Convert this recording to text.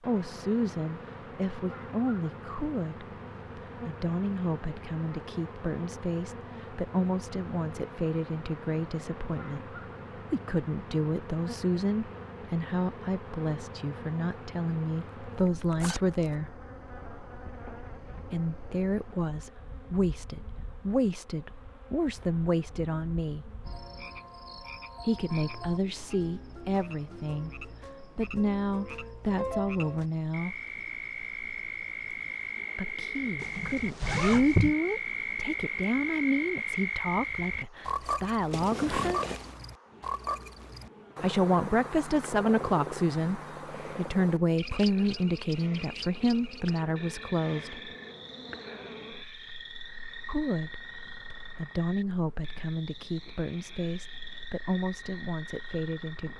Oh, Susan, if we only could. A dawning hope had come into Keith Burton's face, but almost at once it faded into gray disappointment. We couldn't do it, though, Susan, and how I blessed you for not telling me those lines were there. And there it was, wasted, worse than wasted on me. He could make others see everything, but now, that's all over now. But Keith, couldn't you do it? Take it down, I mean, as he talked like a dialogographer? I shall want breakfast at 7 o'clock, Susan. He turned away, plainly indicating that for him the matter was closed. Good. A dawning hope had come into Keith Burton's face, but almost at once it faded into